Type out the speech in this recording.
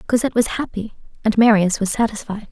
Cosette was happy, and Marius was satisfied.